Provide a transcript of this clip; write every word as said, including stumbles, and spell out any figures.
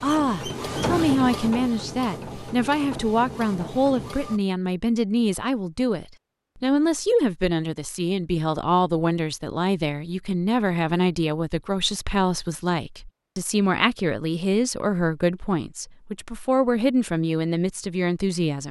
Ah, tell me how I can manage that. And if I have to walk round the whole of Brittany on my bended knees, I will do it. Now, unless you have been under the sea and beheld all the wonders that lie there, you can never have an idea what the Grotius Palace was like. To see more accurately his or her good points, which before were hidden from you in the midst of your enthusiasm.